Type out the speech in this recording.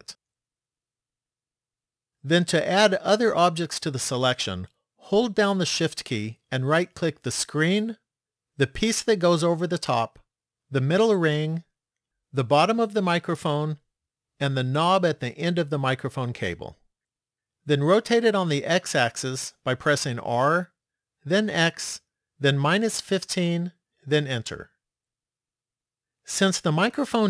Then to add other objects to the selection, hold down the Shift key and right-click the screen, the piece that goes over the top, the middle ring, the bottom of the microphone, and the knob at the end of the microphone cable. Then rotate it on the X-axis by pressing R, then X, then -15, then Enter. Since the microphone